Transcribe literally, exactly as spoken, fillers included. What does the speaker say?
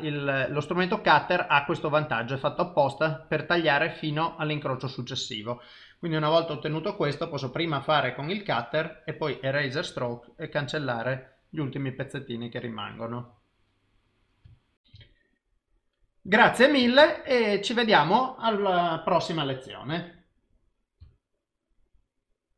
il, lo strumento cutter ha questo vantaggio, è fatto apposta per tagliare fino all'incrocio successivo. Quindi una volta ottenuto questo posso prima fare con il cutter e poi eraser stroke e cancellare gli ultimi pezzettini che rimangono. Grazie mille e ci vediamo alla prossima lezione.